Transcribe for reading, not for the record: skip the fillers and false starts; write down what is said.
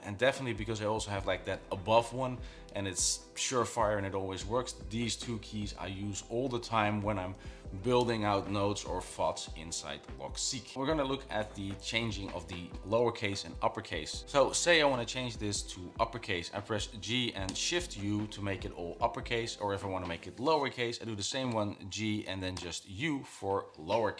And definitely because I also have like that above one and it's surefire and it always works, these two keys I use all the time when I'm building out notes or thoughts inside Logseek. We're gonna look at the changing of the lowercase and uppercase. So say I want to change this to uppercase, I press G and Shift U to make it all uppercase, or if I want to make it lowercase, I do the same one, G and then just U for lowercase.